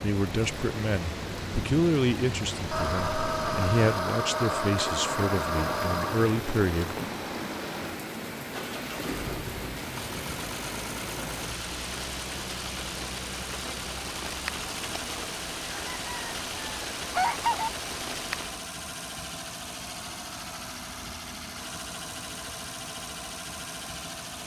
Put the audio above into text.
They were desperate men, peculiarly interesting to him, and he had watched their faces furtively in an early period.